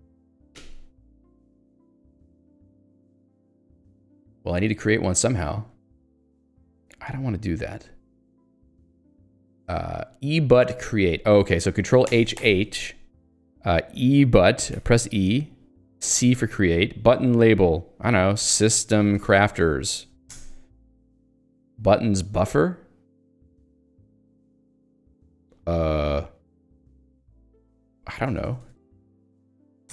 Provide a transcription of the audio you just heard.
Well, I need to create one somehow. I don't want to do that. eBut create. Oh, okay, so Control H, eBut, press E, C for create, button label. I don't know, system crafters. Buttons buffer. I don't know.